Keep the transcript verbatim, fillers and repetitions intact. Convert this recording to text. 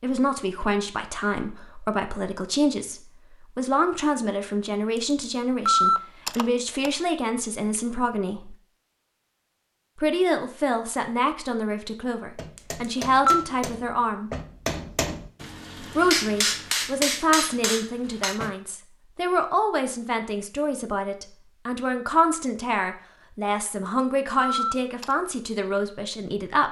it was not to be quenched by time or by political changes, was long transmitted from generation to generation and raged fiercely against his innocent progeny. Pretty little Phil sat next on the roof to Clover, and she held him tight with her arm. Rosary was a fascinating thing to their minds. They were always inventing stories about it, and were in constant terror lest some hungry cow should take a fancy to the rosebush and eat it up.